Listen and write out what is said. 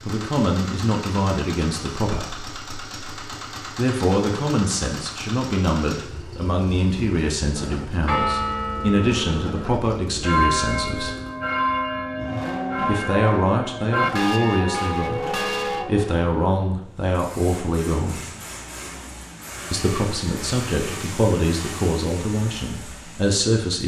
For the common is not divided against the proper. Therefore, the common sense should not be numbered among the interior sensitive powers, in addition to the proper exterior senses. If they are right, they are gloriously right. If they are wrong, they are awfully wrong. Is the proximate subject to qualities that cause alteration, as surface